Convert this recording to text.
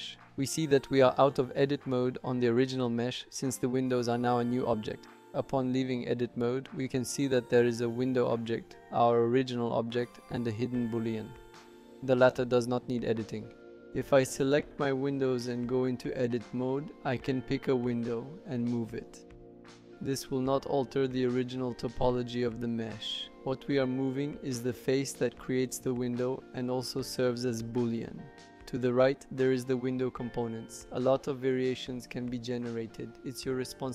We see that we are out of edit mode on the original mesh since the windows are now a new object. Upon leaving edit mode, we can see that there is a window object, our original object, and a hidden boolean. The latter does not need editing. If I select my windows and go into edit mode, I can pick a window and move it. This will not alter the original topology of the mesh. What we are moving is the face that creates the window and also serves as boolean. To the right, there is the window components. A lot of variations can be generated. It's your responsibility